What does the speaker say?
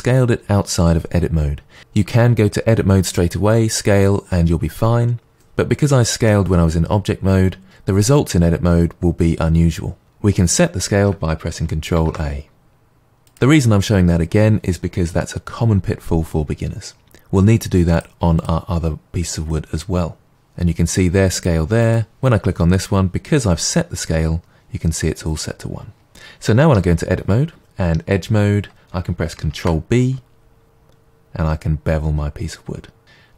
scaled it outside of edit mode. You can go to edit mode straight away, scale, and you'll be fine. But because I scaled when I was in object mode, the results in edit mode will be unusual. We can set the scale by pressing Ctrl A. The reason I'm showing that again is because that's a common pitfall for beginners. We'll need to do that on our other piece of wood as well. And you can see their scale there. When I click on this one, because I've set the scale, you can see it's all set to 1. So now when I go into edit mode and edge mode, I can press Ctrl B and I can bevel my piece of wood.